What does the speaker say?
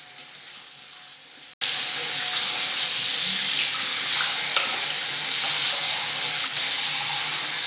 (no speech)